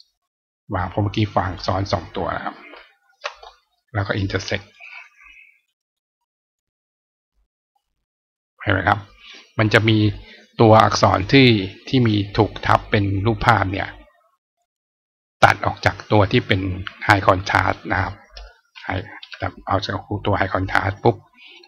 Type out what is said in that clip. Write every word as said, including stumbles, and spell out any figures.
วางเพราะเมื่อกี้วางซ้อนสองตัวนะครับแล้วก็ intersect เห็นไหมครับมันจะมีตัวอักษรที่ที่มีถูกทับเป็นรูปภาพเนี่ยตัดออกจากตัวที่เป็น high contrast นะครับตัดเอาจากตัว high contrast ปุ๊บ